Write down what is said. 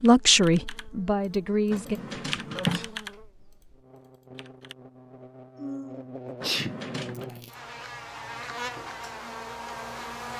Luxury by degrees.